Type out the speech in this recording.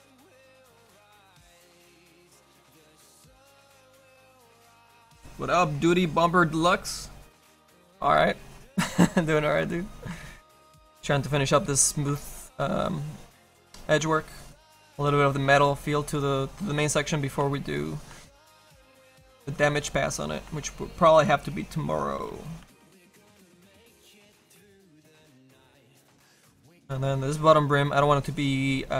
What up, Duty Bomber Deluxe? Alright. Doing alright, dude. Trying to finish up this smooth edge work. A little bit of the metal feel to the main section before we do the damage pass on it, which will probably have to be tomorrow. And then this bottom brim, I don't want it to be